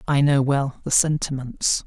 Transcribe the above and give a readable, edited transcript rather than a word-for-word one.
I know well the sentiments